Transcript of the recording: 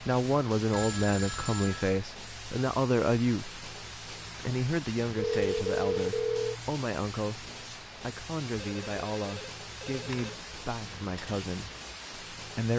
Now one was an old man of comely face, and the other a youth. And he heard the younger say to the elder, "O my uncle, I conjure thee by Allah, give me back my cousin." And there